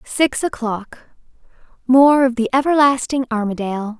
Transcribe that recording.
6 o'clock. More of the everlasting Armadale.